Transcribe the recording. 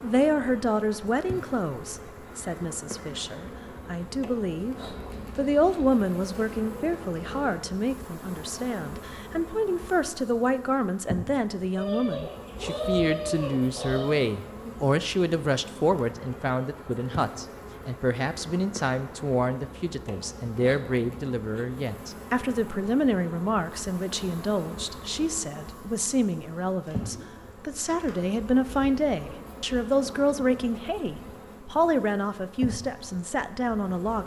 "They are her daughter's wedding clothes," said Mrs. Fisher, "I do believe," for the old woman was working fearfully hard to make them understand, and pointing first to the white garments and then to the young woman. She feared to lose her way, or she would have rushed forward and found that wooden hut, and perhaps been in time to warn the fugitives and their brave deliverer yet. After the preliminary remarks in which he indulged, she said, with seeming irrelevance, that Saturday had been a fine day. Of those girls raking hay. Polly ran off a few steps and sat down on a log